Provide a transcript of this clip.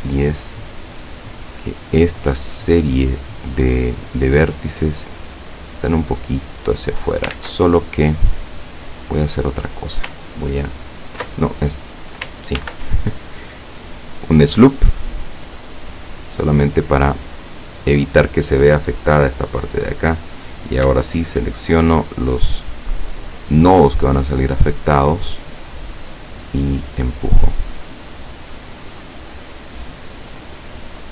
y es que esta serie de vértices están un poquito hacia afuera, solo que voy a hacer otra cosa. Un slope solamente para evitar que se vea afectada esta parte de acá. Y ahora sí selecciono los nodos que van a salir afectados y empujo.